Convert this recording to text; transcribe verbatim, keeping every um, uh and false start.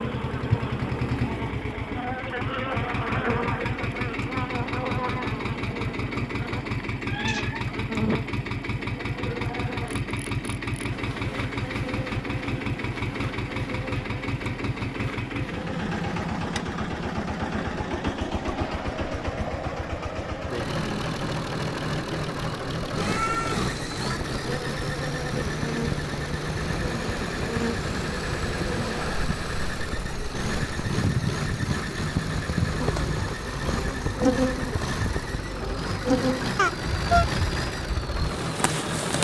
(no speech)